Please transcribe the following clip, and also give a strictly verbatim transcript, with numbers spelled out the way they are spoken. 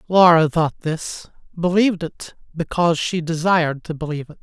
Laura thought this, believed it, because she desired to believe it.